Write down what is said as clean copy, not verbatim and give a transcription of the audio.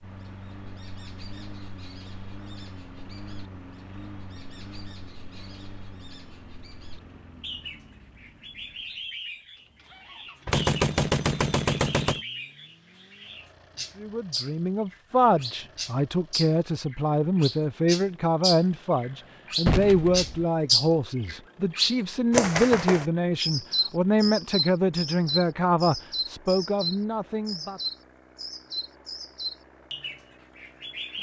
They were dreaming of fudge. I took care to supply them with their favourite cover and fudge, and they worked like horses. The chiefs and nobility of the nation, when they met together to drink their kava, spoke of nothing but